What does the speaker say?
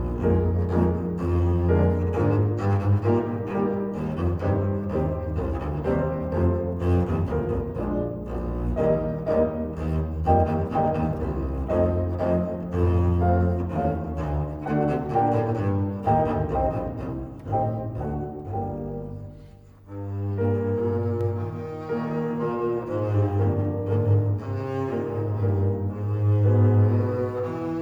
(no speech)